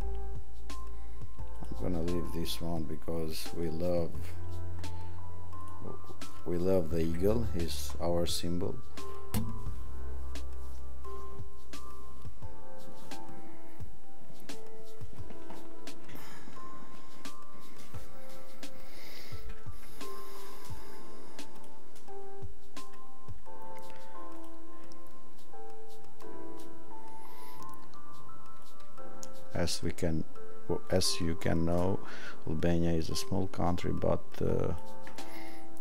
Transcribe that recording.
I'm gonna leave this one because we love the eagle. He's our symbol. As you can know, Albania is a small country, but